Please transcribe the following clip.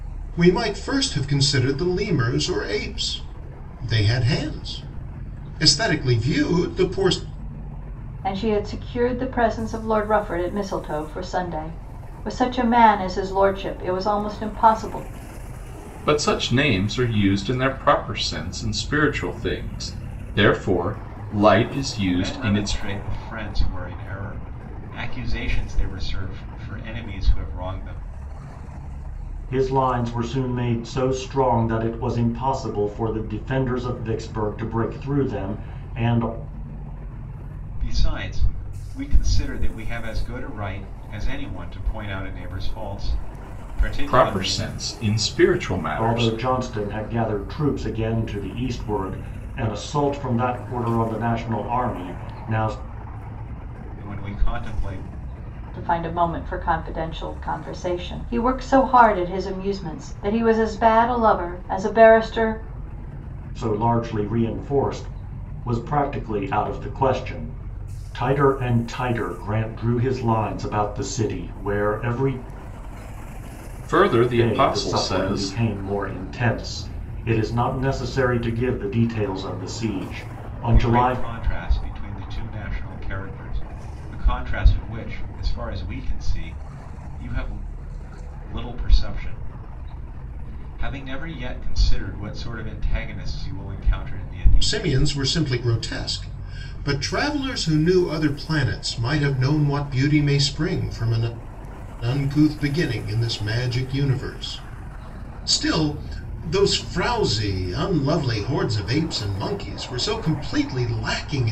We might first have considered the lemurs or apes. They had hands. Aesthetically viewed, the poor... And she had secured the presence of Lord Rufford at Mistletoe for Sunday. With such a man as his lordship, it was almost impossible. But such names are used in their proper sense in spiritual things. Therefore, light is used in its... Demonstrate the friends who are in error. Accusations they reserve for enemies who have wronged them. His lines were soon made so strong that it was impossible for the defenders of Vicksburg to break through them, and... Besides, we consider that we have as good a right as anyone to point out a neighbor's faults. Proper sense in spiritual matters. Although Johnston had gathered troops again to the eastward, an assault from that quarter on the National Army now... When we contemplate... to find a moment for confidential conversation. He worked so hard at his amusements that he was as bad a lover as a barrister, so largely reinforced, was practically out of the question. Tighter and tighter Grant drew his lines about the city, where every further the apostle says became more intense. It is not necessary to give the details of the siege. On July... contrast between the two national characters, the contrast of which, as far as we can see, you have little perception. Having never yet considered what sort of antagonists you will encounter in the Athenians. Simians were simply grotesque, but travelers who knew other planets might have known what beauty may spring from an uncouth beginning in this magic universe. Still, those frowsy, unlovely hordes of apes and monkeys were so completely lacking